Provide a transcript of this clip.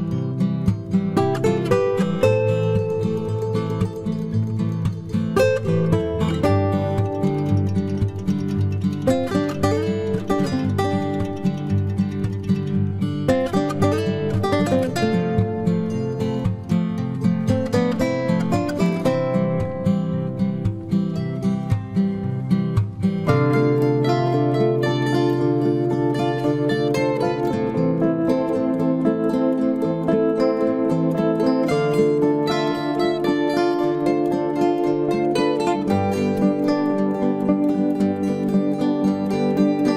(no speech)